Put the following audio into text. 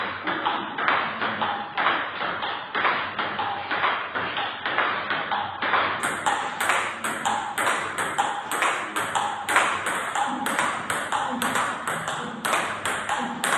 (no speech)